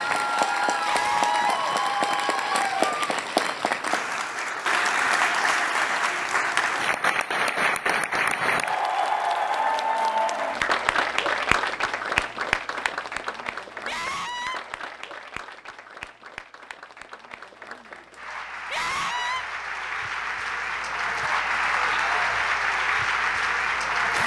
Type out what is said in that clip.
(no speech)